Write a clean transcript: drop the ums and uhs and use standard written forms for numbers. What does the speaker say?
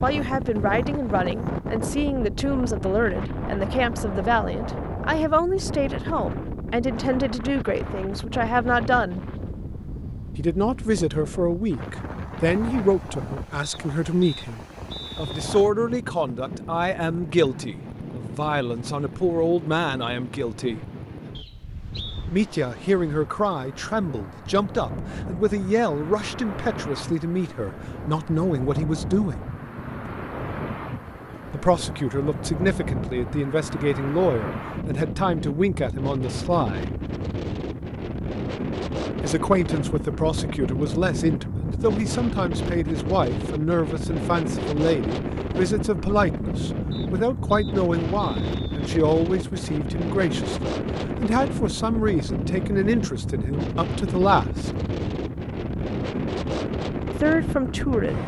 While you have been riding and running, and seeing the tombs of the learned, and the camps of the valiant, I have only stayed at home, and intended to do great things which I have not done." He did not visit her for a week. Then he wrote to her, asking her to meet him. "Of disorderly conduct I am guilty. Of violence on a poor old man I am guilty." Mitya, hearing her cry, trembled, jumped up, and with a yell rushed impetuously to meet her, not knowing what he was doing. The prosecutor looked significantly at the investigating lawyer and had time to wink at him on the sly. His acquaintance with the prosecutor was less intimate, though he sometimes paid his wife, a nervous and fanciful lady, visits of politeness, without quite knowing why, and she always received him graciously, and had for some reason taken an interest in him up to the last. "Third from Turin,